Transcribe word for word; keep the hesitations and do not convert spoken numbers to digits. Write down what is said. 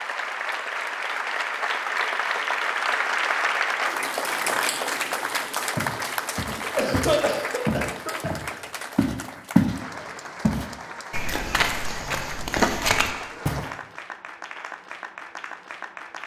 (no speech)